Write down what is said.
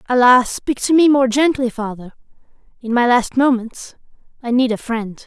Alas, speak to me more gently, father. In my last moments, I need a friend.